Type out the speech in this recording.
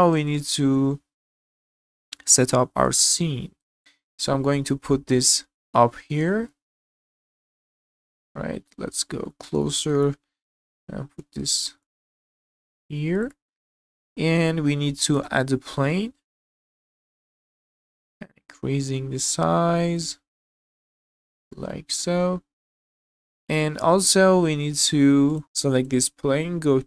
we need to set up our scene. So I'm going to put this up here. Right, let's go closer and put this here. And we need to add a plane. Increasing the size like so. And also we need to select this plane, go